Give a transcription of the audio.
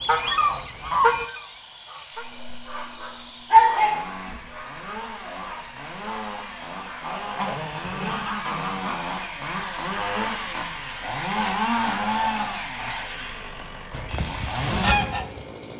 (no speech)